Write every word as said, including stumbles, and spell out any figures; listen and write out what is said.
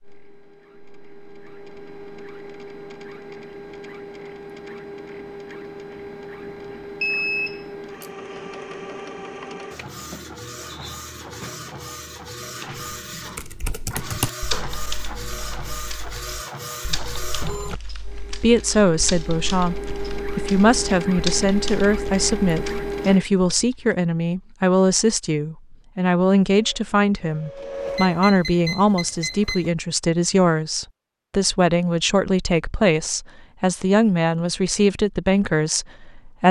Be it so, said Beauchamp. If you must have me descend to earth, I submit, and if you will seek your enemy, I will assist you, and I will engage to find him, my honor being almost as deeply interested as yours. This wedding would shortly take place, as the young man was received at the banker's